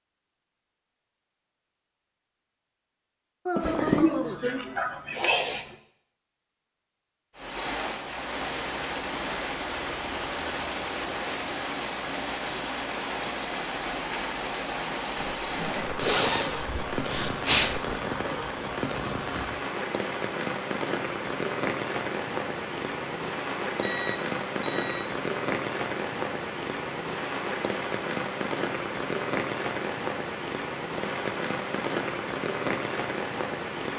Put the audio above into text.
(no speech)